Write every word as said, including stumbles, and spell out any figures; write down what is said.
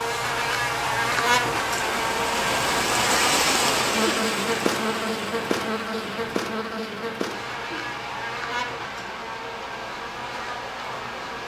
(no speech)